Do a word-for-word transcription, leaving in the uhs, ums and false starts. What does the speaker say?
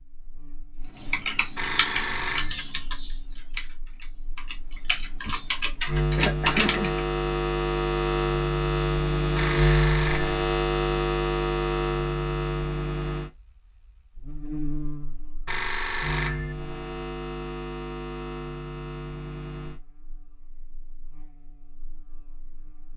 (no speech)